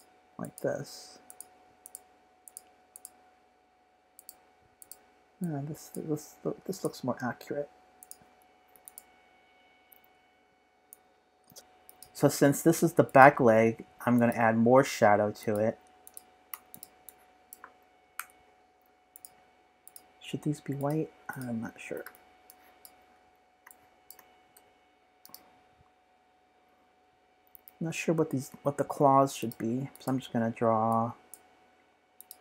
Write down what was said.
like this. This looks more accurate. So since this is the back leg, I'm going to add more shadow to it. Should these be white? I'm not sure. I'm not sure what the claws should be, so I'm just going to draw